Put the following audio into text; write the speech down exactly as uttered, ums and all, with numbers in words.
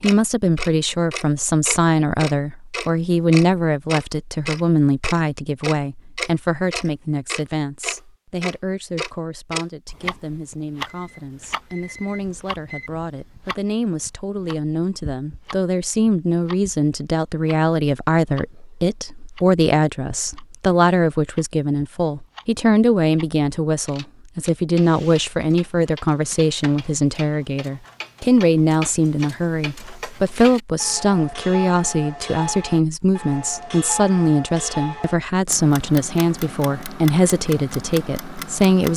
He must have been pretty sure from some sign or other, or he would never have left it to her womanly pride to give way, and for her to make the next advance. They had urged their correspondent to give them his name in confidence, and this morning's letter had brought it, but the name was totally unknown to them, though there seemed no reason to doubt the reality of either it or the address, the latter of which was given in full. He turned away and began to whistle, as if he did not wish for any further conversation with his interrogator. Kinraid now seemed in a hurry, but Philip was stung with curiosity to ascertain his movements, and suddenly addressed him. Never had so much in his hands before, and hesitated to take it, saying it was